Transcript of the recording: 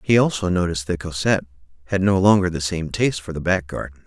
He also noticed that Cosette had no longer the same taste for the back garden.